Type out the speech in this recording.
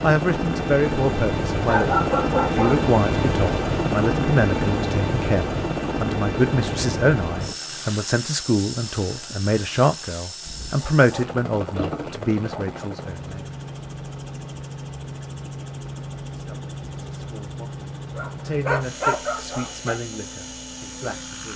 I have written to Berwick for a purpose of my own. If you require to be told, my little Penelope was taken care of, under my good mistress's own eye, and was sent to school and taught, and made a sharp girl, and promoted when old enough to be Miss Rachel's own maid. Containing a thick, sweet-smelling liquor, in flasks